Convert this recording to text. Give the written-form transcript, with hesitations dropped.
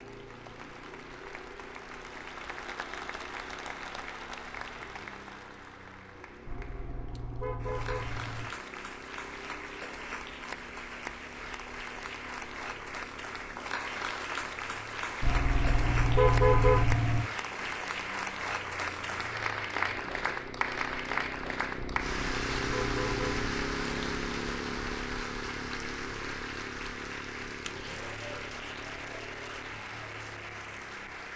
(no speech)